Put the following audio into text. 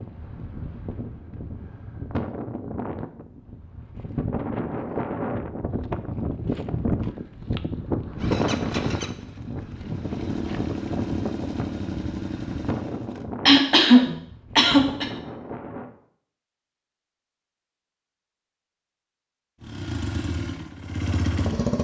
(no speech)